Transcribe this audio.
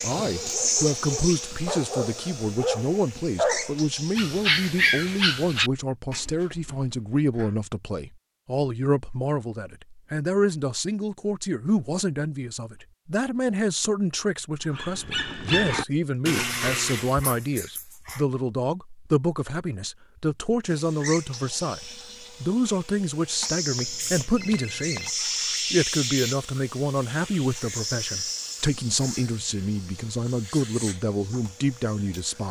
I, who have composed pieces for the keyboard which no one plays, but which may well be the only ones which our posterity finds agreeable enough to play. All Europe marveled at it, and there isn't a single courtier who wasn't envious of it. That man has certain tricks which impress me. Yes, even me, has sublime ideas. The little dog, the Book of Happiness, the torches on the road to Versailles. Those are things which stagger me and put me to shame. It could be enough to make one unhappy with the profession. Taking some interest in me because I'm a good little devil whom deep down you despise.